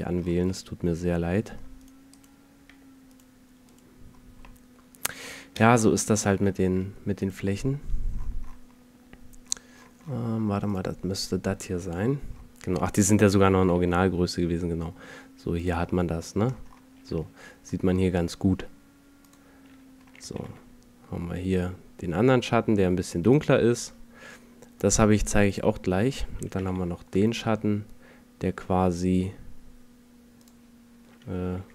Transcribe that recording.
anwählen. Es tut mir sehr leid. Ja, so ist das halt mit den Flächen. Warte mal, das müsste das hier sein. Genau, ach, die sind ja sogar noch in Originalgröße gewesen, genau. So, hier hat man das, ne? So, sieht man hier ganz gut. So, haben wir hier den anderen Schatten, der ein bisschen dunkler ist. Das zeige ich auch gleich. Und dann haben wir noch den Schatten, der quasi